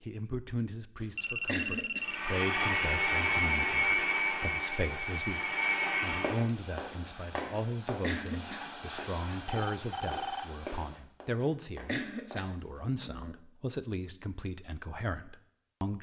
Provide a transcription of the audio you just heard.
He importuned his priests for comfort, prayed, confessed, and communicated. But his faith was weak, and he owned that, in spite of all his devotions, the strong terrors of death were upon him. Their old theory, sound or unsound, was at least complete and coherent.